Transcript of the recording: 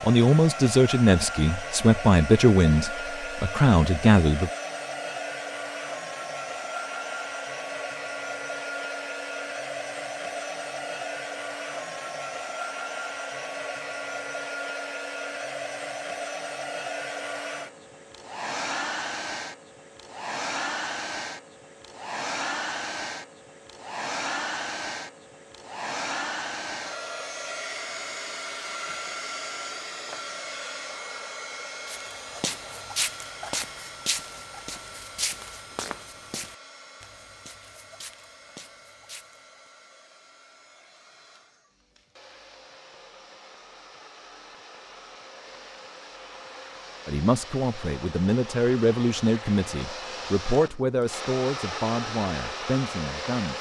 On the almost deserted Nevsky, swept by a bitter wind, a crowd had gathered. But he must cooperate with the Military Revolutionary Committee, report where there are stores of barbed wire, fencing, guns.